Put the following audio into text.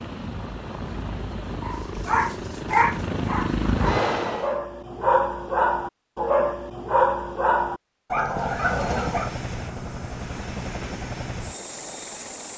(no speech)